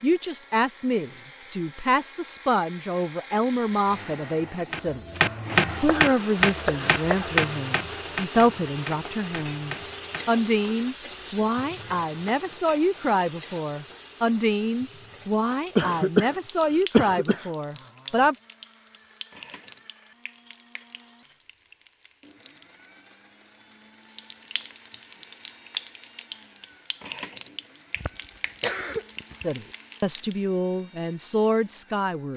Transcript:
You just asked me to pass the sponge over Elmer Moffat of Apex City. Quiver of resistance ran through her. She felt it and dropped her hands. Undine, why? I never saw you cry before. Undine, why? I never saw you cry before. But I'm... City. Vestibule and soared skyward.